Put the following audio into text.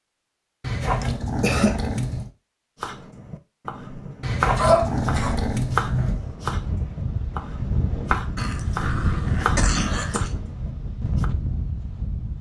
(no speech)